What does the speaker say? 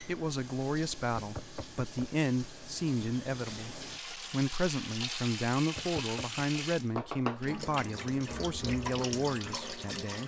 It was a glorious battle, but the end seemed inevitable, when presently from down the corridor behind the red men came a great body of reinforcing the yellow warriors. That day